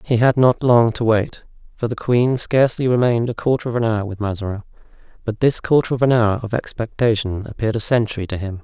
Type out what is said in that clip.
He had not long to wait, for the Queen scarcely remained a quarter of an hour with Mazarin, but this quarter of an hour of expectation appeared a century to him.